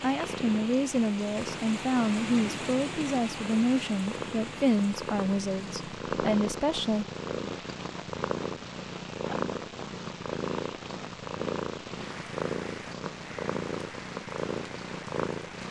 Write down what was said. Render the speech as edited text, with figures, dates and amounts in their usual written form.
I asked him the reason of this, and found that he was fully possessed with the notion that Finns are lizards, and especially